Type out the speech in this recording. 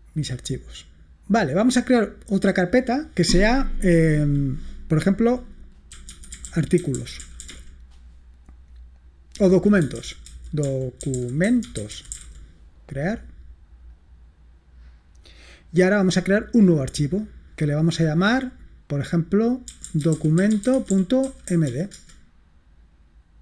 mis archivos. Vale, vamos a crear otra carpeta que sea, por ejemplo, artículos o documentos. Documentos. Crear. Y ahora vamos a crear un nuevo archivo que le vamos a llamar, por ejemplo, documento.md.